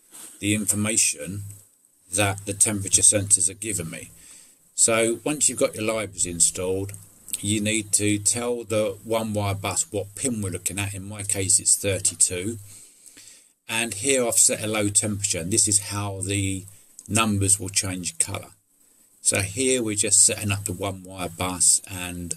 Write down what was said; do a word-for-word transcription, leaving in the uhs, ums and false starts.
the information that the temperature sensors are giving me. So once you've got your libraries installed, you need to tell the one wire bus what pin we're looking at. In my case it's thirty-two, and here I've set a low temperature, and this is how the numbers will change colour. So here we're just setting up the one wire bus, and